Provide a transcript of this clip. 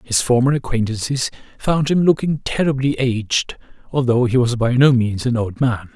His former acquaintances found him looking terribly aged, although he was by no means an old man.